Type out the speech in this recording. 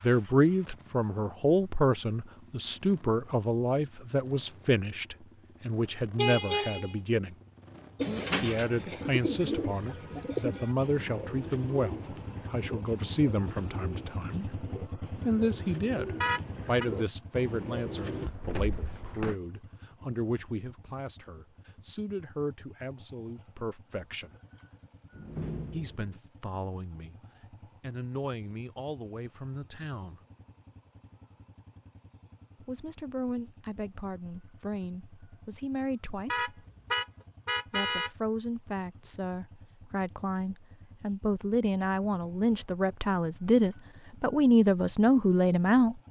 There breathed from her whole person the stupor of a life that was finished, and which had never had a beginning. He added, "I insist upon it, that the mother shall treat them well. I shall go to see them from time to time." And this he did. In spite of this favored lancer, the label prude, under which we have classed her, suited her to absolute perfection. He's been following me and annoying me all the way from the town. Was Mr. Berwin, I beg pardon, Vrain, was he married twice? That's a frozen fact, sir, cried Klein, and both Liddy and I want to lynch the reptile as did it, but we neither of us know who laid him out.